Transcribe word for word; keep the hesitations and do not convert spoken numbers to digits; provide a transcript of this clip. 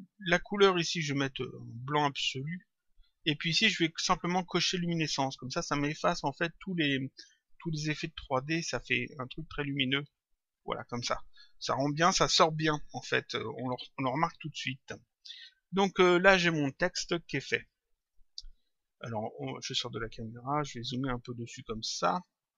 la couleur ici, je vais mettre blanc absolu. Et puis ici, je vais simplement cocher luminescence. Comme ça, ça m'efface en fait tous les tous les effets de trois D. Ça fait un truc très lumineux. Voilà, comme ça. Ça rend bien, ça sort bien en fait. On le, on le remarque tout de suite. Donc euh, là, j'ai mon texte qui est fait. Alors, on, je sors de la caméra, je vais zoomer un peu dessus comme ça.